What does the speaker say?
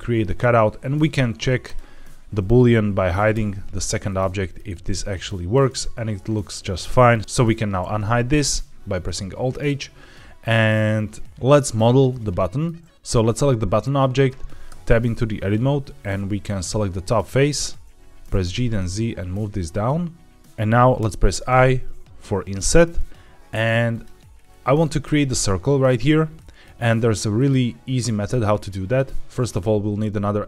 create a cutout, and we can check the boolean by hiding the second object if this actually works, and it looks just fine. So we can now unhide this by pressing Alt-H, and let's model the button. So let's select the button object, tab into the edit mode, and we can select the top face, press G then Z and move this down. And now let's press I for inset, and I want to create a circle right here, and there's a really easy method how to do that. First of all, we'll need another